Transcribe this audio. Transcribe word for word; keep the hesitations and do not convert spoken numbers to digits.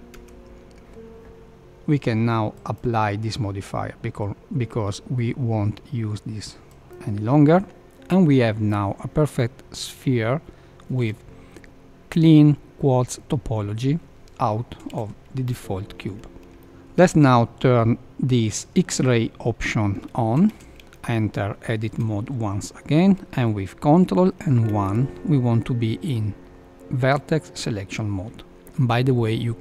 we can now apply this modifier because, because we won't use this any longer, and we have now a perfect sphere with clean quartz topology out of the default cube. Let's now turn this X-ray option on, enter edit mode once again, and with Control and one we want to be in vertex selection mode. By the way, you